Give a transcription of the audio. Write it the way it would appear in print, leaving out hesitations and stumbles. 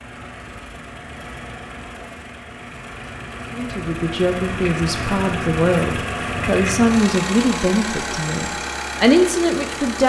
Acquainted with the geography of this part of the world, but the sun was of little benefit to me. An incident which would